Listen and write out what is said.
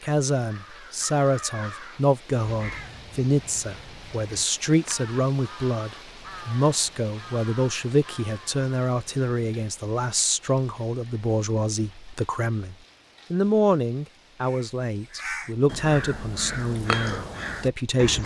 Kazan, Saratov, Novgorod, Vinnytsia, where the streets had run with blood, Moscow, where the Bolsheviki had turned their artillery against the last stronghold of the bourgeoisie, the Kremlin. In the morning, hours late, we looked out upon a snowy world, deputation